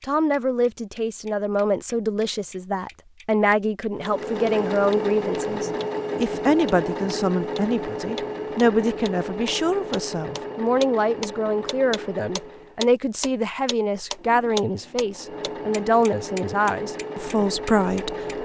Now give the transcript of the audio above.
Tom never lived to taste another moment so delicious as that, and Maggie couldn't help forgetting her own grievances. If anybody can summon anybody, nobody can ever be sure of herself. The morning light was growing clearer for them, and they could see the heaviness gathering in his face and the dullness in his eyes. False pride